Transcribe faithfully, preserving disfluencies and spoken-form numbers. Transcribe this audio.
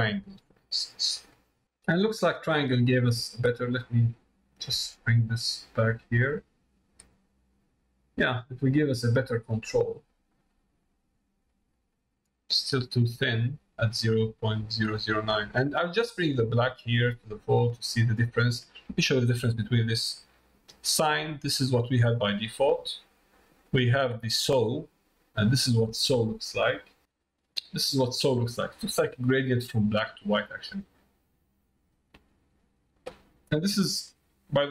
triangle. And it looks like triangle gave us better. Let me just bring this back here. Yeah, it will give us a better control. Still too thin at zero point zero zero nine. And I'll just bring the black here to the fold to see the difference. Let me show you the difference between this sign. This is what we have by default. We have the soul, and this is what soul looks like. This is what soul looks like. It looks like a gradient from black to white, actually. And this is